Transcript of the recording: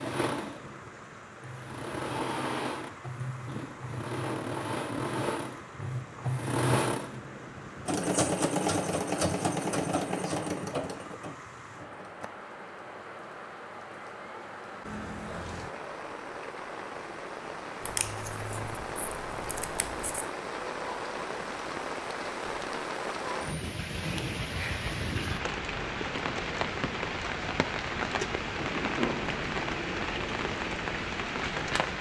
(no speech)